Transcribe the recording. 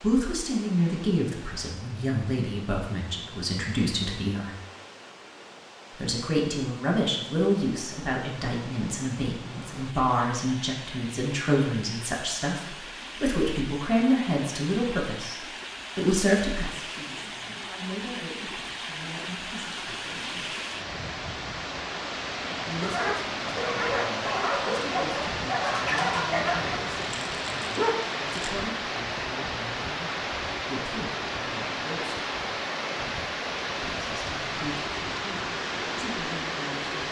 Booth was standing near the gate of the prison when the young lady above mentioned was introduced into the yard. There's a great deal of rubbish of little use about indictments and abatements and bars and ejectments and trojans and such stuff, with which people cram their heads to little purpose. It will serve to pass.